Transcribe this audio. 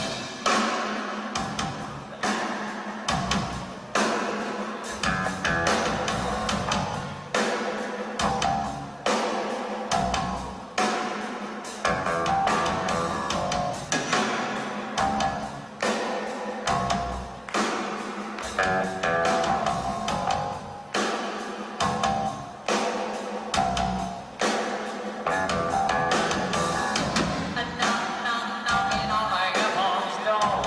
(no speech)